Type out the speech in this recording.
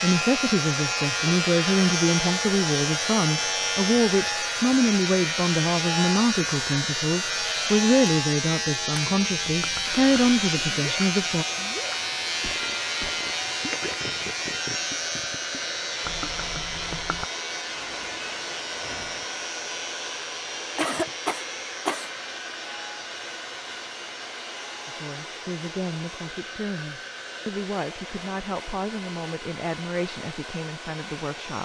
The necessities of this destiny drove her into the implacable war with France, a war which, nominally waged on behalf of monarchical principles, was really, though doubtless unconsciously, carried on to the possession of the was again the classic pyramid. As he was, he could not help pausing a moment in admiration as he came in front of the workshop.